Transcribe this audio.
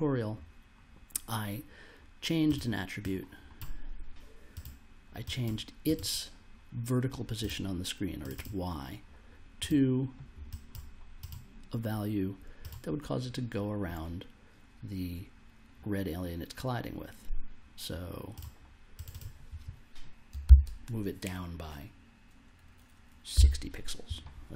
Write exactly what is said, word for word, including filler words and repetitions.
tutorial, I changed an attribute. I changed its vertical position on the screen, or its Y, to a value that would cause it to go around the red alien it's colliding with. So move it down by sixty pixels.